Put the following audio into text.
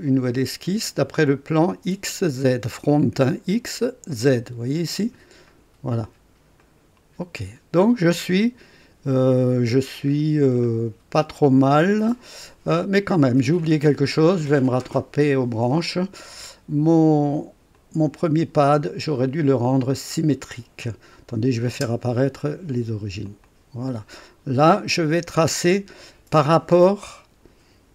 une voie d'esquisse d'après le plan XZ, frontin XZ, vous voyez ici, voilà. Ok, donc je suis pas trop mal, mais quand même, j'ai oublié quelque chose, je vais me rattraper aux branches. Mon premier pad, j'aurais dû le rendre symétrique. Attendez, je vais faire apparaître les origines. Voilà. Là, je vais tracer par rapport